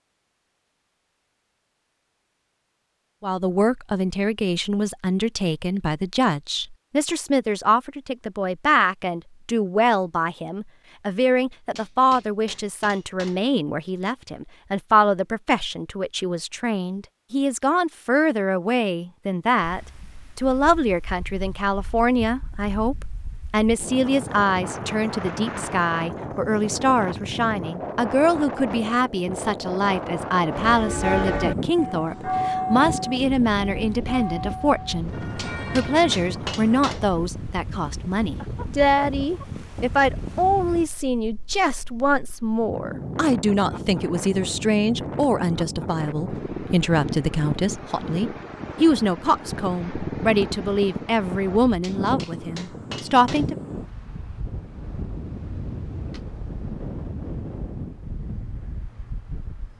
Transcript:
While the work of interrogation was undertaken by the judge, Mr. Smithers offered to take the boy back and do well by him, averring that the father wished his son to remain where he left him and follow the profession to which he was trained. He has gone further away than that, to a lovelier country than California, I hope. And Miss Celia's eyes turned to the deep sky where early stars were shining. A girl who could be happy in such a life as Ida Palliser lived at Kingthorpe must be in a manner independent of fortune. Her pleasures were not those that cost money. Daddy, if I'd only seen you just once more. I do not think it was either strange or unjustifiable, interrupted the Countess hotly. He was no coxcomb, ready to believe every woman in love with him. Stopping to...